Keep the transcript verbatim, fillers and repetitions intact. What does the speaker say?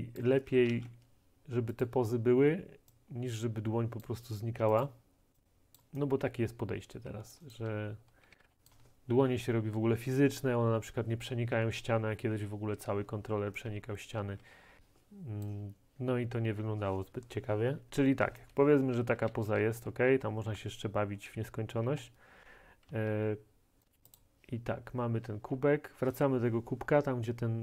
lepiej, żeby te pozy były, niż żeby dłoń po prostu znikała. No bo takie jest podejście teraz, że dłonie się robi w ogóle fizyczne, one na przykład nie przenikają ściany, a kiedyś w ogóle cały kontroler przenikał ściany. No i to nie wyglądało zbyt ciekawie. Czyli tak, powiedzmy, że taka poza jest, ok, tam można się jeszcze bawić w nieskończoność. I tak, mamy ten kubek, wracamy do tego kubka, tam gdzie ten